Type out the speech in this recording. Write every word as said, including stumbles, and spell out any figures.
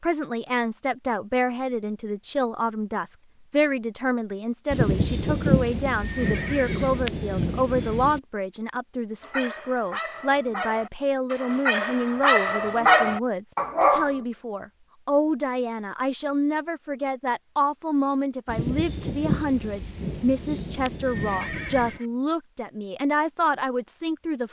Presently Anne stepped out bareheaded into the chill autumn dusk. Very determinedly and steadily she took her way down through the sere clover field, over the log bridge and up through the spruce grove, lighted by a pale little moon hanging low over the western woods. "To tell you before. Oh, Diana, I shall never forget that awful moment if I live to be a hundred. Missus Chester Ross just looked at me and I thought I would sink through the